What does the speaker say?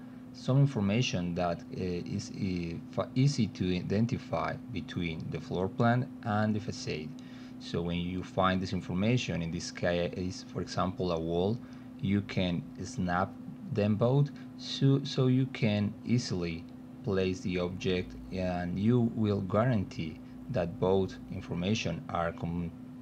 some information that is easy to identify between the floor plan and the facade. So when you find this information, in this case, for example, a wall, you can snap them both so you can easily place the object, and you will guarantee that both information are